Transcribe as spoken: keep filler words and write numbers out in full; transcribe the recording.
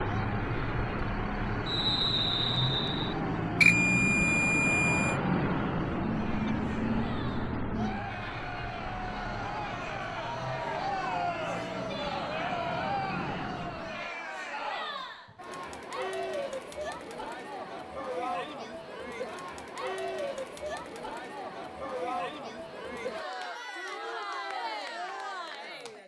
(no speech)